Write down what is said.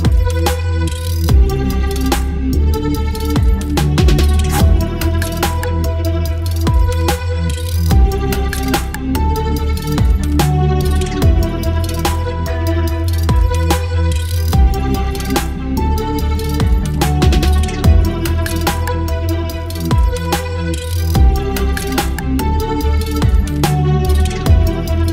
(no speech)